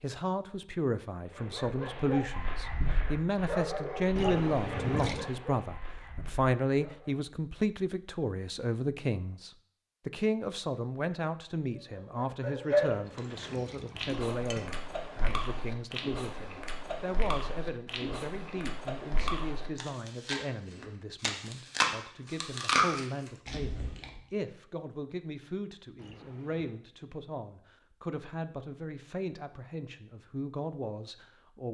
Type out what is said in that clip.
His heart was purified from Sodom's pollutions. He manifested genuine love to Lot, his brother, and finally he was completely victorious over the kings. The king of Sodom went out to meet him after his return from the slaughter of Chedorlaomer and of the kings that were with him. There was evidently a very deep and insidious design of the enemy in this movement, God to give him the whole land of Canaan. If God will give me food to eat and raiment to put on, could have had but a very faint apprehension of who God was,